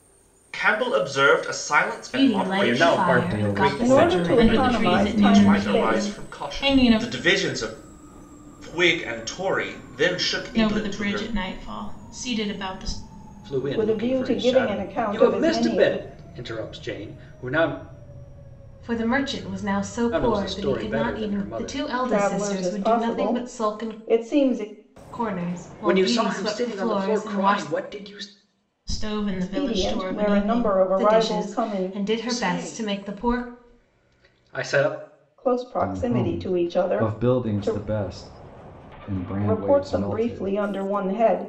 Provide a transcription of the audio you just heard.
Campbell observed a silence and moderation in which might arise from caution. The divisions of Whig and Tory then shook England over the bridge at nightfall, seated about the... Flew in with a view to giving an account of his missed a bit, interrupts Jane. We're now... For the merchant was now so poor that he could not even... The two eldest sisters would do nothing but sulk in corners, when you saw him sitting on the floor crying, what did you... Stove in the village store where a number of arrivals come in and did her best to make the poor... I set up close proximity to each other of buildings the best and brand report them briefly under one head.